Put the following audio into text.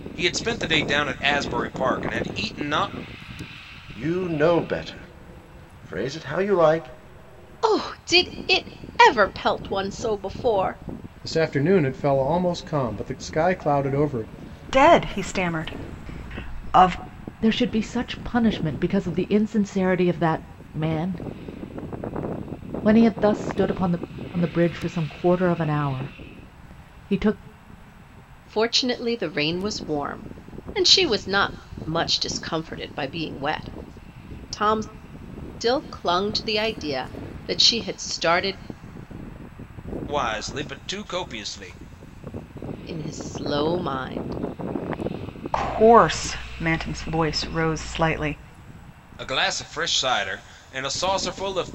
He had spent the day down at Asbury Park and had eaten not... You know better. Phrase it how you like. Oh, did it ever pelt one so before? This afternoon it fell almost calm, but the sky clouded over it. Dead, he stammered. There should be such punishment because of the insincerity of that man. When he had thus stood upon the bridge for some quarter of an hour, he took... Fortunately, the rain was warm, and she was not much discomforted by being wet. Tom still clung to the idea that she had started wisely, but too copiously, in his slow mind. Course, Manton's voice rose slightly. A glass of fresh cider and a saucerful of